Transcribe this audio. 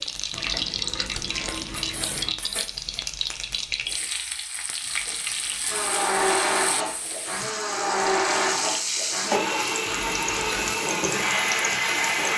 (no speech)